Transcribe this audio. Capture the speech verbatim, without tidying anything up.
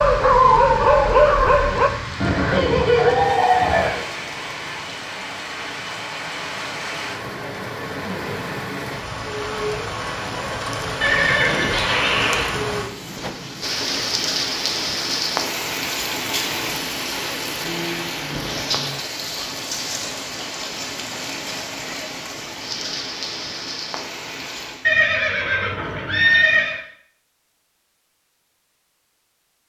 (no speech)